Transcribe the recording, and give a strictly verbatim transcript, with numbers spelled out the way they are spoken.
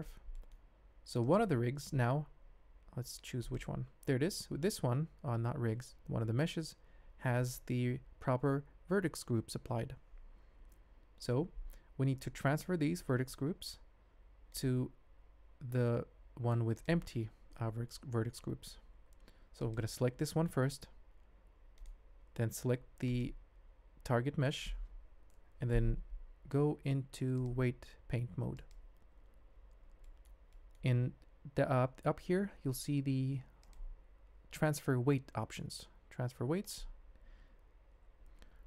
So one of the rigs now, let's choose which one. There it is. This one, uh, not rigs, one of the meshes has the proper vertex groups applied. So we need to transfer these vertex groups to the one with empty uh, vertex, vertex groups. So I'm going to select this one first, then select the target mesh, and then go into weight paint mode. In the uh, up here, you'll see the transfer weight options. Transfer weights.